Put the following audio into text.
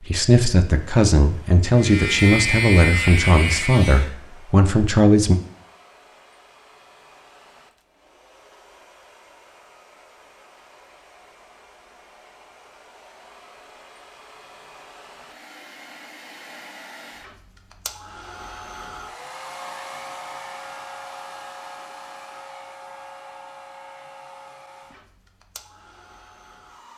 He sniffs at the cousin and tells you that she must have a letter from Charlie's father, one from Charlie's